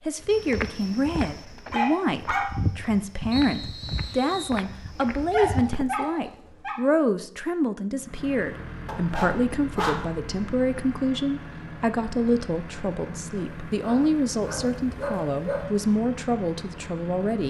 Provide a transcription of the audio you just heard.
His figure became red, white, transparent, dazzling. A blaze of intense light rose, trembled, and disappeared. And partly comforted by the temporary conclusion, I got a little troubled sleep. The only result certain to follow was more trouble to the troubled already.